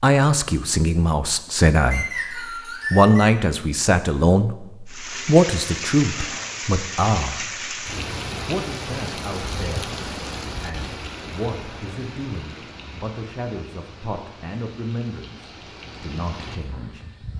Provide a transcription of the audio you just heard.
I ask you, Singing Mouse, said I, one night as we sat alone, what is the truth but what is that out there, and what is it doing but the shadows of thought and of remembrance do not change.